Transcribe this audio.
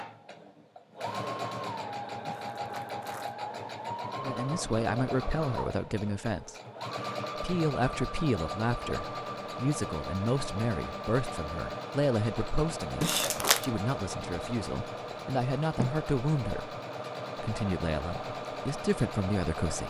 In this way, I might repel her without giving offense. Peal after peal of laughter, musical and most merry, burst from her. Layla had proposed to me. She would not listen to refusal, and I had not the heart to wound her. Continued Layla. Is different from the other Kosekin.